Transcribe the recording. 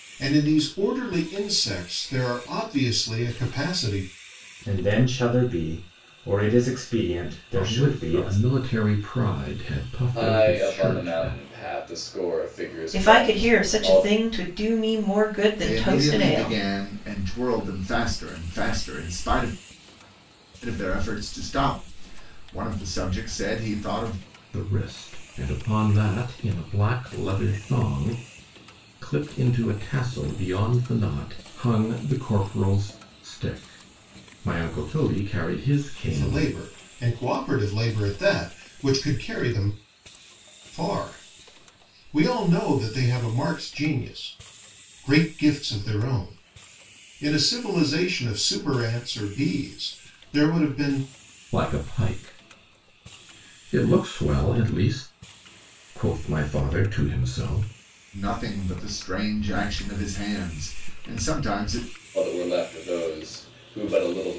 And in these orderly insects there are obviously a capacity. And then shall there be, or it is expedient, there should be a military pride had puffed I up on the mountain have the score of figures. If I could hear of such a thing, 'twould do me more good than toast and ale. They began and twirled them faster and faster in spite of their efforts to stop. One of the subjects said he thought of the wrist, and upon that, in a black leather thong, clipped into a tassel beyond the knot, hung the corporal's stick. My Uncle Toby carried his cane for labor, and cooperative labor at that, which could carry them far. We all know that they have a marked genius, great gifts of their own. In a civilization of super ants or bees, there would have been like a pike. It looks well, at least, quoth my father to himself. Nothing but the strange action of his hands, and sometimes it... Well, that were left of those who but a little